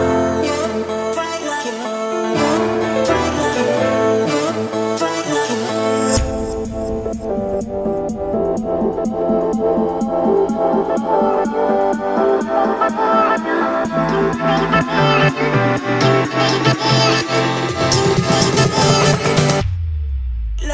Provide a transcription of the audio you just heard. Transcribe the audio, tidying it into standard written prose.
(no speech)